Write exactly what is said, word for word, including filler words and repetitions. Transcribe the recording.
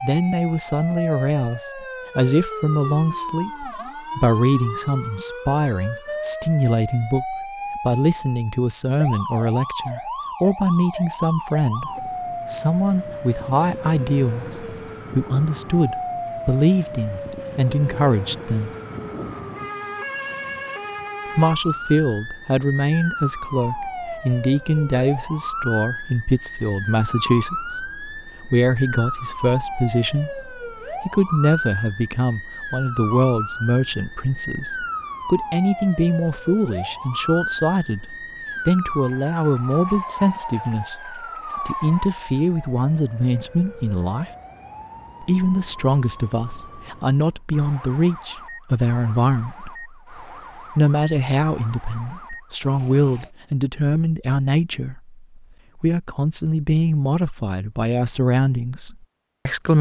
Then they were suddenly aroused, as if from a long sleep, by reading some inspiring, stimulating book, by listening to a sermon or a lecture, or by meeting some friend, someone with high ideals, who understood, believed in, and encouraged them. Marshall Field had remained as clerk in Deacon Davis's store in Pittsfield, Massachusetts, where he got his first position. He could never have become one of the world's merchant princes. Could anything be more foolish and short-sighted than to allow a morbid sensitiveness to interfere with one's advancement in life? Even the strongest of us are not beyond the reach of our environment. No matter how independent, strong-willed, and determined our nature, we are constantly being modified by our surroundings. Exclamation